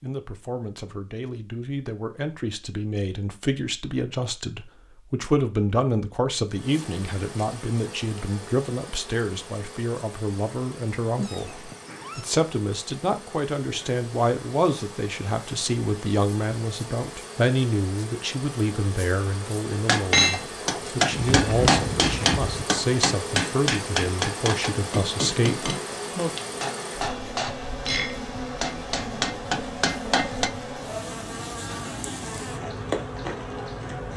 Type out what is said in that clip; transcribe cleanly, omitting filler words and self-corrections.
In the performance of her daily duty, there were entries to be made and figures to be adjusted, which would have been done in the course of the evening had it not been that she had been driven upstairs by fear of her lover and her uncle. But Septimus did not quite understand why it was that they should have to see what the young man was about. Then he knew that she would leave him there and go in alone, but she knew also that she must say something further to him before she could thus escape.